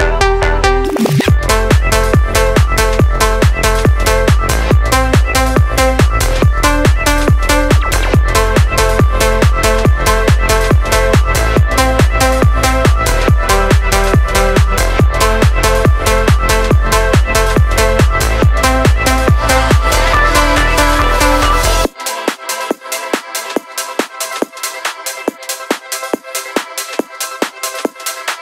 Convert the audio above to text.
(no speech)